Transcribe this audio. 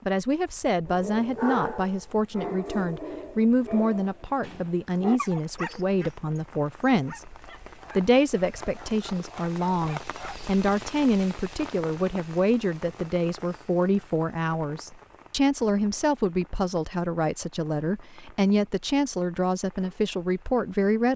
But as we have said, Bazin had not, by his fortunate return, removed more than a part of the uneasiness which weighed upon the four friends. The days of expectations are long, and D'Artagnan in particular would have wagered that the days were 44 hours. The Chancellor himself would be puzzled how to write such a letter, and yet the Chancellor draws up an official report very readily.